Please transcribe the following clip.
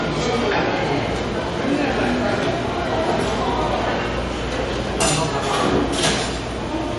(no speech)